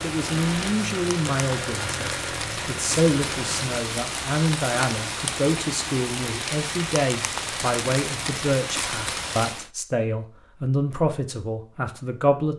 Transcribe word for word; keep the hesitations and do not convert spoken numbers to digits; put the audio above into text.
It was an unusually mild winter, with so little snow that Anne and Diana could go to school nearly every day by way of the birch path, but stale and unprofitable after the goblet